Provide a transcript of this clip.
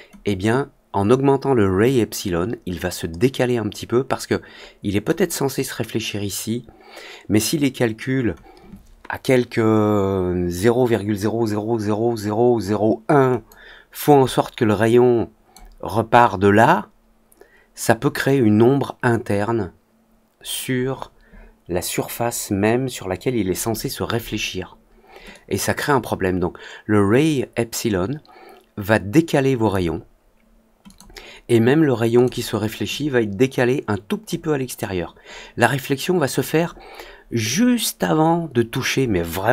Eh bien, en augmentant le ray epsilon, il va se décaler un petit peu parce que il est peut-être censé se réfléchir ici, mais si les calculs à quelques 0,00001 font en sorte que le rayon repart de là, ça peut créer une ombre interne sur la surface même sur laquelle il est censé se réfléchir. Et ça crée un problème. Donc le ray epsilon va décaler vos rayons. Et même le rayon qui se réfléchit va être décalé un tout petit peu à l'extérieur. La réflexion va se faire juste avant de toucher, mais vraiment